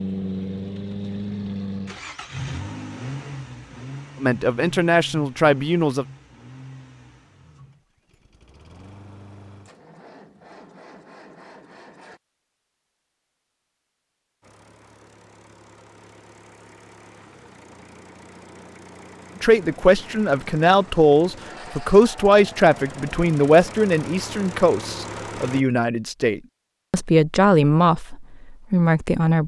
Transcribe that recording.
of international tribunals of... the question of canal tolls for coastwise traffic between the western and eastern coasts of the United States. Must be a jolly muff, remarked the Honorable